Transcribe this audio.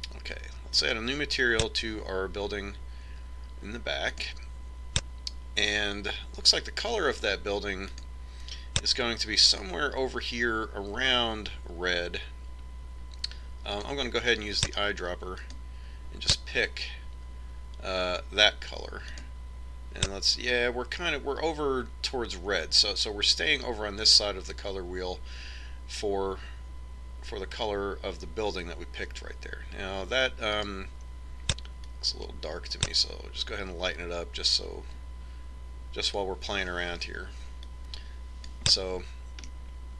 Okay, let's add a new material to our building in the back. And looks like the color of that building is going to be somewhere over here around red. I'm going to go ahead and use the eyedropper and just pick that color. And let's, yeah, we're over towards red, so we're staying over on this side of the color wheel for the color of the building that we picked right there. Now that looks a little dark to me, so just go ahead and lighten it up just while we're playing around here. So